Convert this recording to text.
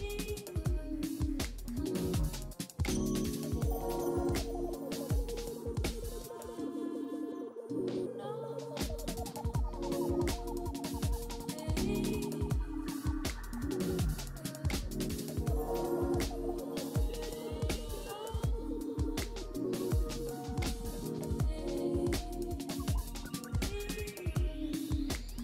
(no speech)